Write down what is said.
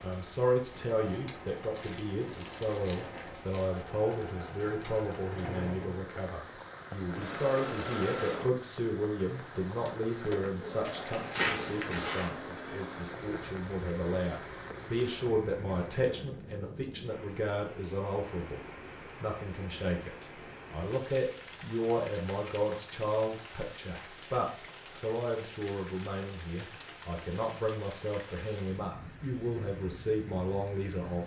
I'm sorry to tell you that Dr. Beard is so ill that I am told it is very probable he may never recover. You will be sorry to hear that good Sir William did not leave her in such comfortable circumstances as his fortune would have allowed. Be assured that my attachment and affectionate regard is unalterable. Nothing can shake it. I look at your and my God's child's picture, but till I am sure of remaining here, I cannot bring myself to hang him up. You will have received my long letter of